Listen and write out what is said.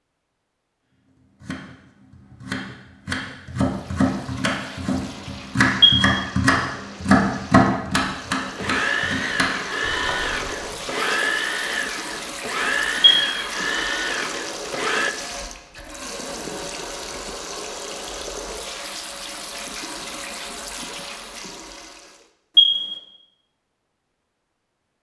(no speech)